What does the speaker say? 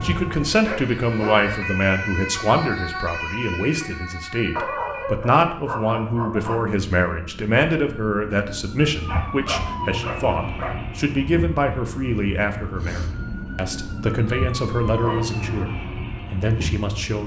She could consent to become the wife of the man who had squandered his property and wasted his estate, but not of one who, before his marriage, demanded of her that submission which, as she thought, should be given by her freely after her marriage. At last the conveyance of her letter was insured, and then she must show